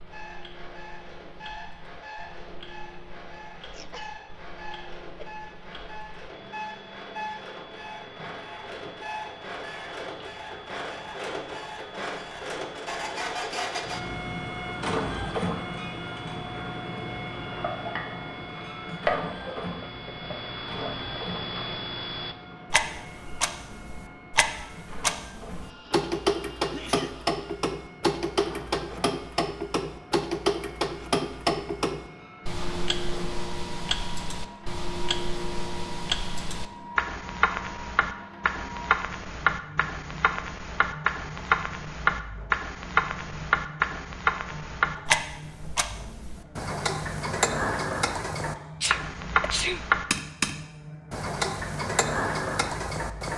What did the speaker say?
(no speech)